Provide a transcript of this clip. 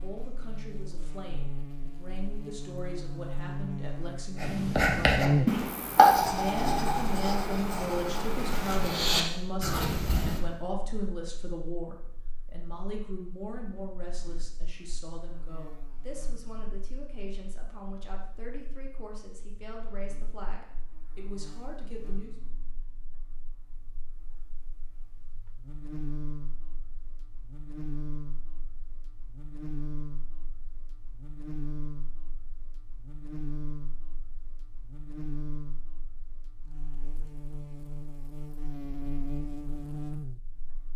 All the country was aflame, rang with the stories of what happened at Lexington. Man after man from the village took his carbine and musket and went off to enlist for the war, and Molly grew more and more restless as she saw them go. This was one of the 2 occasions upon which out of 33 courses he failed to raise the flag. It was hard to get the news.